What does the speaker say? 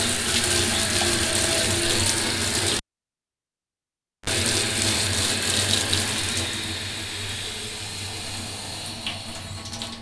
(no speech)